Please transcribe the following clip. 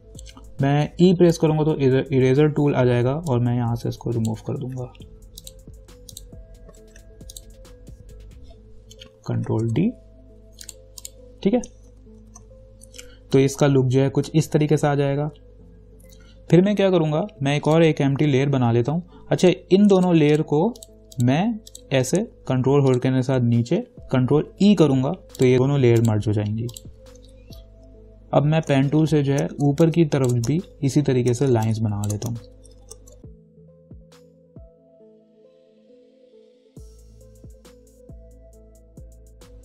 मैं ई प्रेस करूँगा तो इरेजर टूल आ जाएगा और मैं यहाँ से इसको रिमूव कर दूंगा। कंट्रोल डी, ठीक है। तो इसका लुक जो है कुछ इस तरीके से आ जाएगा। फिर मैं क्या करूँगा, मैं एक एम्प्टी लेयर बना लेता हूँ। अच्छा, इन दोनों लेयर को मैं ऐसे कंट्रोल होल्ड करने के साथ नीचे कंट्रोल ई करूँगा तो ये दोनों लेयर मर्ज हो जाएंगी। अब मैं पेन टूल से जो है ऊपर की तरफ भी इसी तरीके से लाइंस बना लेता हूँ।